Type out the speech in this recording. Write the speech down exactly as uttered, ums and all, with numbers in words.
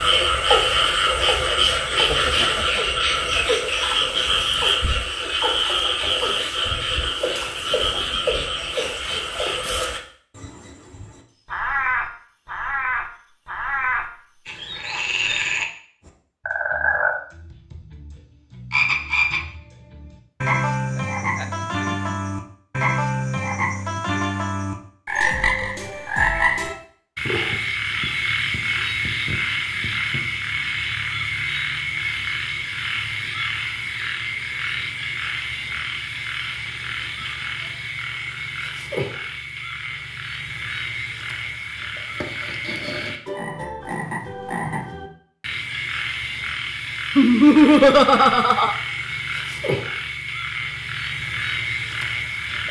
Ha ha ha ha!